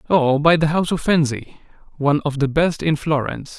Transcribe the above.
Oh, by the House Uffizi, one of the best in Florence.